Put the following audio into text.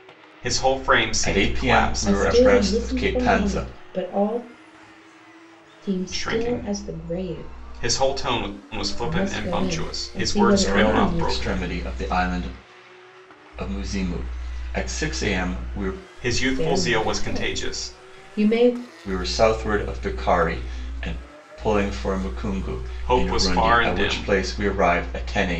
His whole frame seemed to collapse. At 8 p.m., we were abreast of Cape Panza. But all seemed still as the grave. His whole tone was flippant and bumptious. His words trailed off the extremity of the island of Muzimu. At 6 a.m., his youthful zeal was contagious. We were southward of Bikari and pulling for Mukungu. Hope was far and dim. At which place we arrived at 10 a.m.